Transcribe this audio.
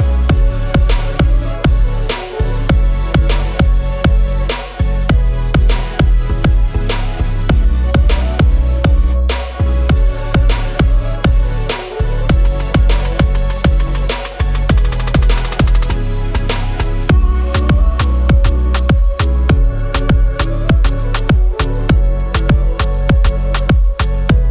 (no speech)